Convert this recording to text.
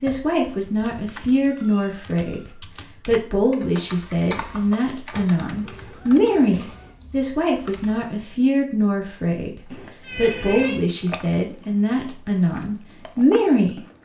This wife was not afeard nor afraid, but boldly she said, and that anon, Mary! This wife was not afeard nor afraid, but boldly she said, and that anon, Mary!